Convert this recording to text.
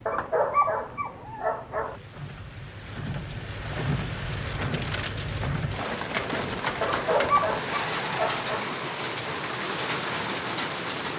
(no speech)